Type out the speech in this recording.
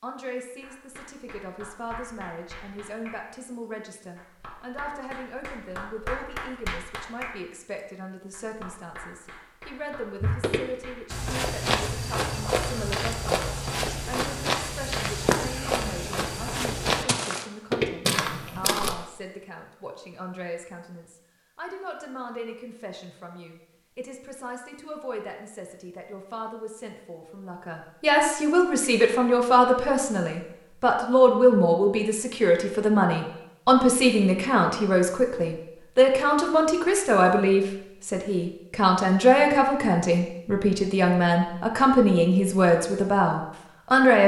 André seized the certificate of his father's marriage and his own baptismal register, and after having opened them with all the eagerness which might be expected under the circumstances, he read them with a facility which proved that he was accustomed to similar documents, and with an expression which plainly denoted an utmost interest in the contents. "Ah," said the Count, watching Andrea's countenance, "I do not demand any confession from you. It is precisely to avoid that necessity that your father was sent for from Lucca. Yes, you will receive it from your father personally, but Lord Wilmore will be the security for the money." On perceiving the Count, he rose quickly. "The Count of Monte Cristo, I believe," said he. "Count Andrea Cavalcanti," repeated the young man, accompanying his words with a bow. Andrea